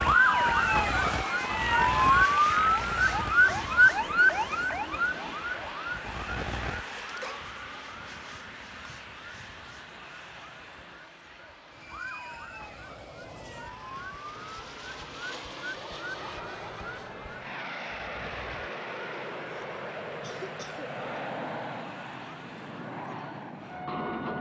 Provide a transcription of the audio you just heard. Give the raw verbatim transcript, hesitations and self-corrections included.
(no speech)